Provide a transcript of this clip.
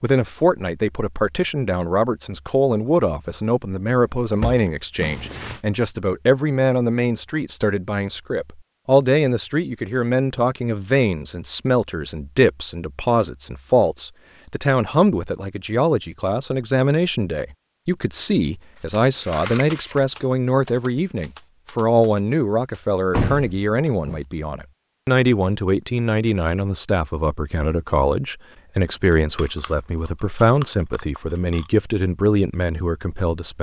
Within a fortnight, they put a partition down Robertson's coal and wood office and opened the Mariposa Mining Exchange, and just about every man on the main street started buying scrip. All day in the street you could hear men talking of veins and smelters and dips and deposits and faults. The town hummed with it like a geology class on examination day. You could see, as I saw, the night express going north every evening. For all one knew, Rockefeller or Carnegie or anyone might be on it. 1891 to 1899 on the staff of Upper Canada College, an experience which has left me with a profound sympathy for the many gifted and brilliant men who are compelled to spend